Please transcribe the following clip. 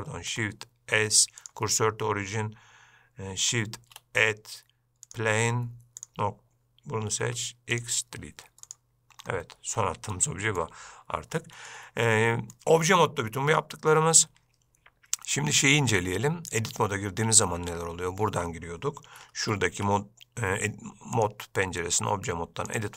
Shift S, cursor to origin, Shift at plane, bunu seç, X delete. Evet, son attığımız obje bu artık. Obje modda bütün bu yaptıklarımız. Şimdi şeyi inceleyelim. Edit moda girdiğimiz zaman neler oluyor? Buradan giriyorduk. Şuradaki mod penceresini obje moddan edit